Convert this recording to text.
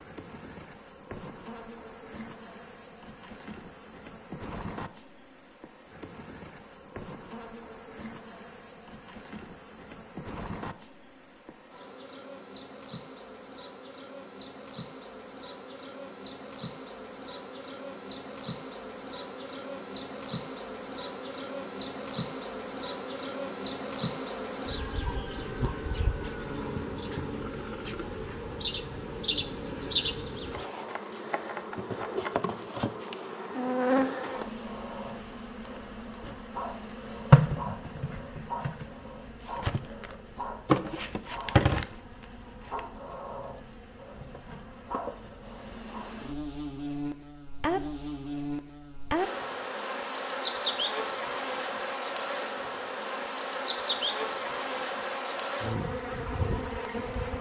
(no speech)